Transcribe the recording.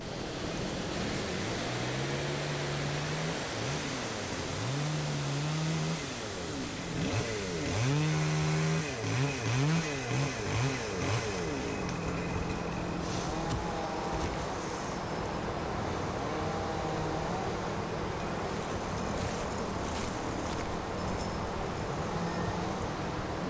(no speech)